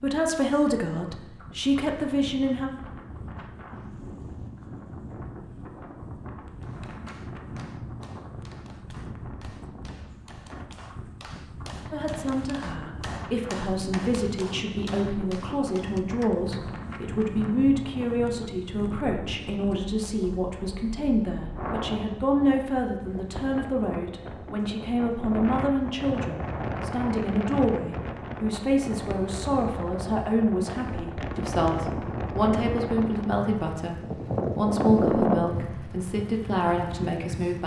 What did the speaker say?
But as for Hildegard, she kept the vision in her... had some to her. If the person visited should be opening a closet or drawers, it would be rude curiosity to approach in order to see what was contained there. But she had gone no further than the turn of the road when she came upon a mother and children standing in a doorway, whose faces were as sorrowful as her own was happy. Of salt, 1 tablespoonful of melted butter, 1 small cup of milk, and sifted flour enough to make a smooth batter.